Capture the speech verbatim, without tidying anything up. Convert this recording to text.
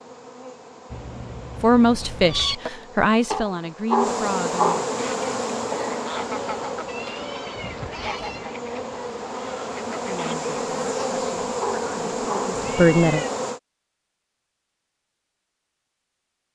Foremost fish. Her eyes fell on a green frog. Bird letter.